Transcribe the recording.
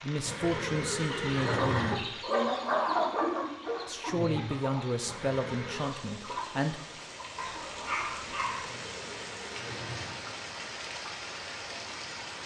Misfortune seemed to me a dream. Surely be under a spell of enchantment, and